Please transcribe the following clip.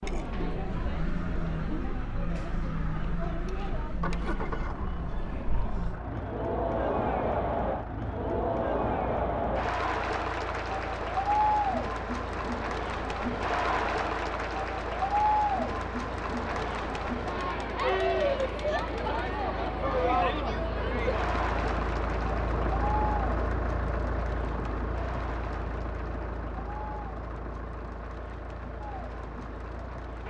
(no speech)